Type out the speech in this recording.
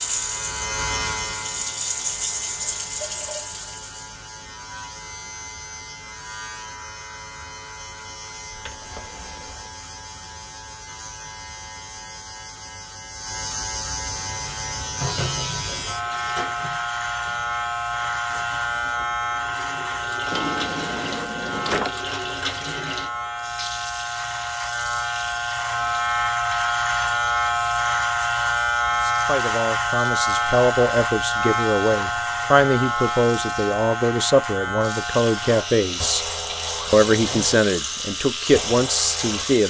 Despite of all Thomas's palpable efforts to get her away, finally he proposed that they all go to supper at one of the colored cafes. However, he consented, and took Kit once to the theater.